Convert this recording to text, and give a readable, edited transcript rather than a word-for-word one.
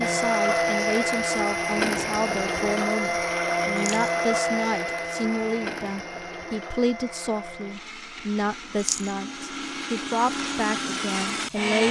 aside and raised himself on his elbow for a moment. "Not this night, Señorita," he pleaded softly. "Not this night." He dropped back again and lay